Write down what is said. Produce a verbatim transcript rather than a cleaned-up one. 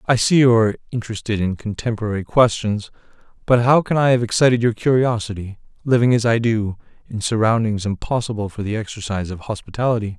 I see you're interested in contemporary questions, but how can I have excited your curiosity, living as I do, in surroundings impossible for the exercise of hospitality?